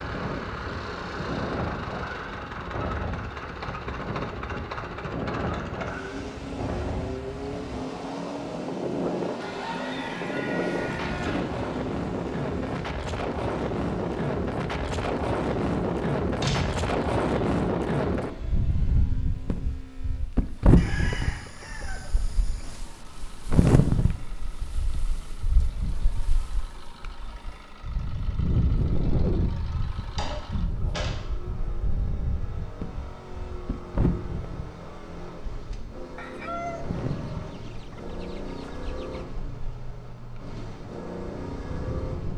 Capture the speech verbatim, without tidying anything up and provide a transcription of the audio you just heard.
(no speech)